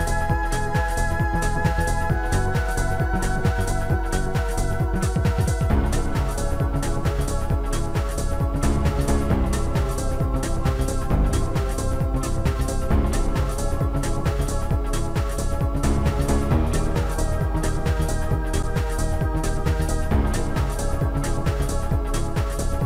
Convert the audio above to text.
(no speech)